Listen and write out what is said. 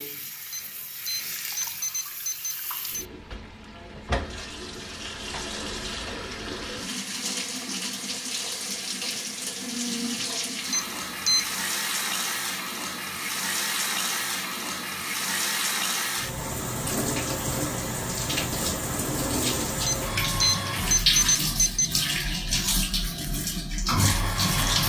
(no speech)